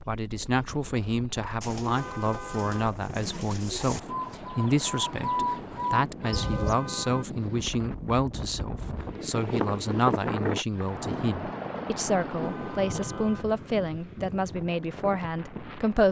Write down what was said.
but it is natural for him to have a like love for another as for himself, in this respect, that as he loves self in wishing well to self, so he loves another in wishing well to him. Each circle plays a spoonful of filling that must be made beforehand, composed